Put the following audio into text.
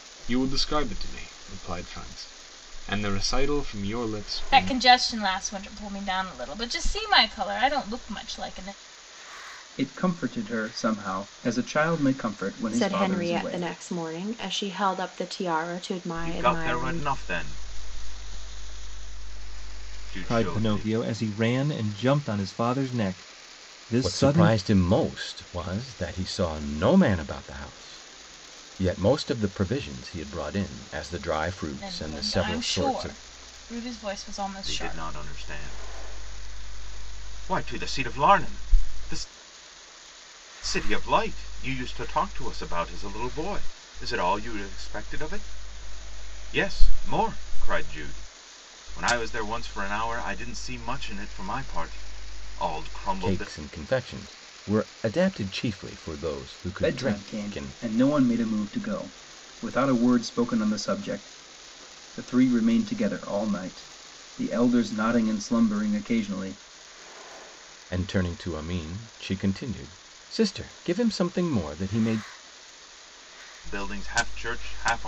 "You will describe it to me," replied Franz, "and the recital from your lips..." "That congestion last winter pulled me down a little, but just see my color. I don't look much like an..." It comforted her, somehow, as a child may comfort when his father is away. Said Henriette the next morning, as she held up the tiara to admire. "You got that right enough, then," cried Pinocchio as he ran and jumped on his father's neck. What surprised him most was that he saw no man about the house. Yet most of the provisions he had brought in, as the dry fruits and the several sorts of... Rudy's voice was almost sharp. He did not understand. "Why, to the seat of Larnen, the city of light you used to talk to us about as a little boy. Is it all you expected of it?" "Yes, more," cried Jude. "When I was there once for an hour, I didn't see much in it for my part. All crumbled..." Cakes and confections were adapted chiefly for those who could drink. Bedtime came, and no one made a move to go. Without a word spoken on the subject, the three remained together all night, the elders nodding and slumbering occasionally. And turning to Amine, she continued, "Sister, give him something more that he may..." "Buildings half church, half